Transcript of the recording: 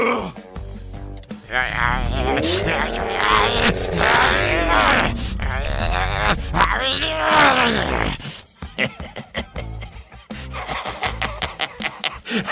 (no speech)